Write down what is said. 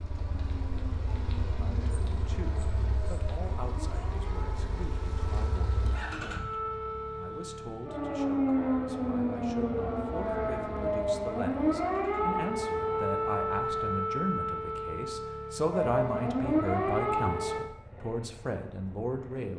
2. That all outsiders were excluded by order. I was told to show cause why I should not forthwith produce the lens, and answered that I asked an adjournment of the case so that I might be heard by counsel towards Fred and Lord Rail